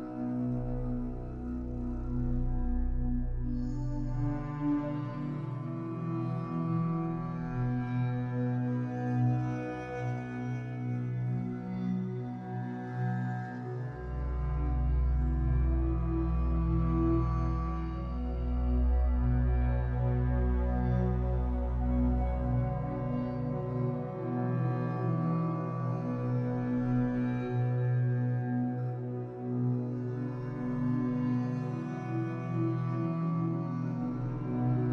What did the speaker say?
(no speech)